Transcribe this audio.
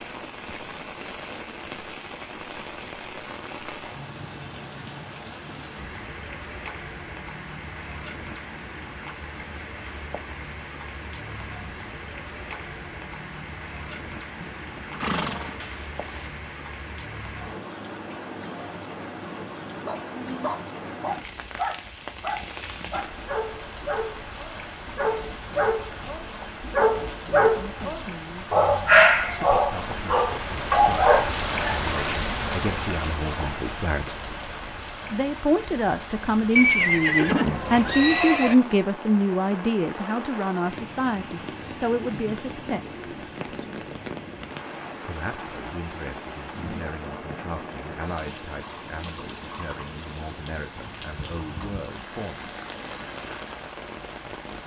They appointed us to come and interview you and see if you wouldn't give us some new ideas how to run our society so it would be a success. Perhaps I was interested in comparing and contrasting allied types of animals occurring in the North American and Old World fauna.